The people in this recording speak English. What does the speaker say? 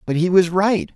But he was right.